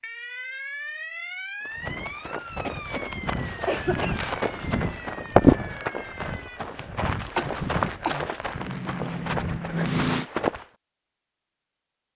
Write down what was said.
(no speech)